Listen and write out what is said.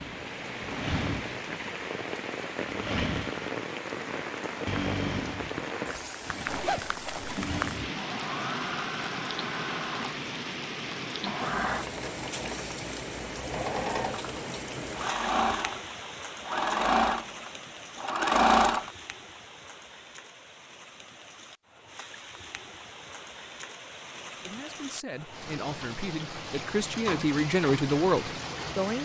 It has been said, and often repeated, that Christianity regenerated the world. Going